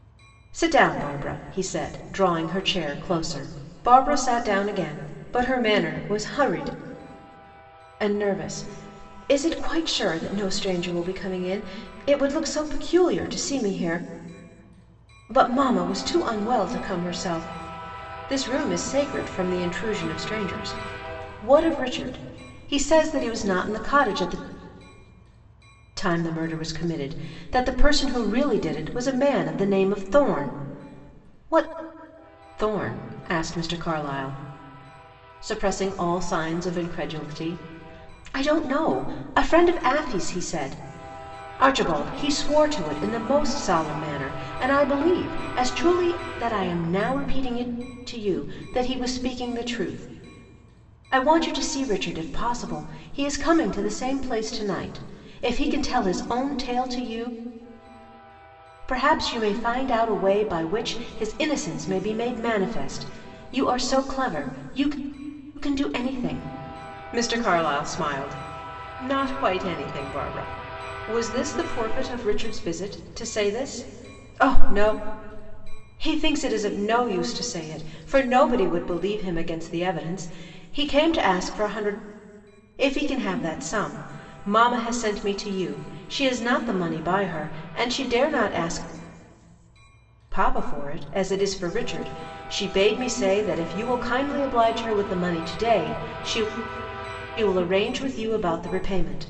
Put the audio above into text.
"Sit down, Barbara," he said, drawing her chair closer. Barbara sat down again, but her manner was hurried and nervous. "Is it quite sure that no stranger will be coming in? It would look so peculiar to see me here. But mamma was too unwell to come herself. This room is sacred from the intrusion of strangers. What of Richard? He says that he was not in the cottage at the time the murder was committed, that the person who really did it was a man of the name of Thorn." "What Thorn?" asked Mr. Carlyle, suppressing all signs of incredulity. "I don't know. A friend of Afy's, he said. Archibald, he swore to it in the most solemn manner, and I believe, as truly that I am now repeating it to you, that he was speaking the truth. I want you to see Richard, if possible. He is coming to the same place tonight. If he can tell his own tale to you, perhaps you may find out a way by which his innocence may be made manifest. You are so clever. You can do anything." Mr. Carlyle smiled. "Not quite anything, Barbara." Was this the forfeit of Richard's visit, to say this? "Oh, no. He thinks it is of no use to say it, for nobody would believe him against the evidence. He came to ask for $100, if he can have that sum. Mamma has sent me to you. She has not the money by her, and she dare not ask Papa for it, as it is for Richard. She bade me say that if you will kindly oblige her with the money today, she will arrange with you about the repayment."